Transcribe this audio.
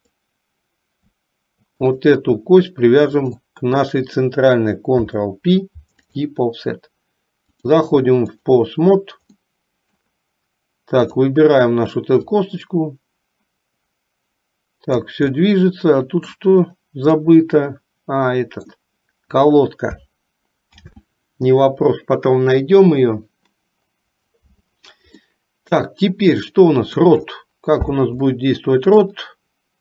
Вот эту кость привяжем к нашей центральной. Ctrl-P и Offset. Заходим в Pose Mode. Так, выбираем нашу косточку. Так, все движется. А тут что забыто? Колодка. Не вопрос, потом найдем ее. Так, теперь что у нас? Рот. Как у нас будет действовать рот?